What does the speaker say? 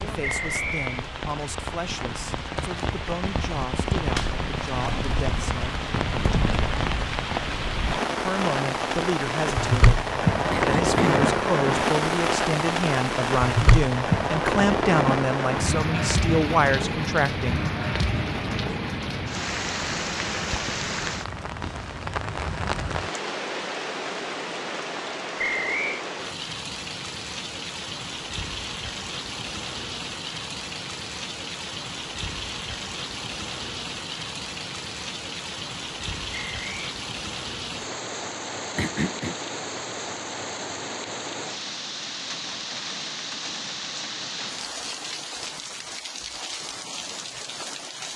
The face was thin, almost fleshless, so that the bony jaw stood out like the jaw of a death's head. For a moment, the leader hesitated. Then his fingers closed over the extended hand of Ronicky Doon and clamped down on them like so many steel wires contracting.